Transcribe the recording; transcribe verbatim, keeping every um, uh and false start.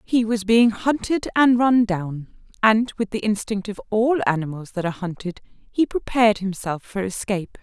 He was being hunted and run down, and with the instinct of all animals that are hunted, he prepared himself for escape.